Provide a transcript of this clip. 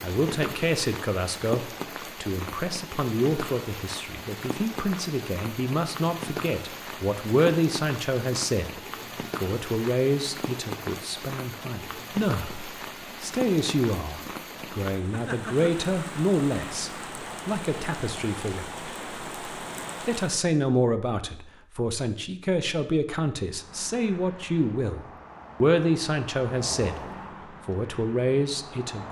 I will take care, said Carrasco, to impress upon the author of the history that if he prints it again, he must not forget what worthy Sancho has said, for it will raise it a good span high. No, stay as you are, growing neither greater nor less, like a tapestry figure. Let us say no more about it, for Sanchica shall be a countess, say what you will. Worthy Sancho has said, for it will raise it a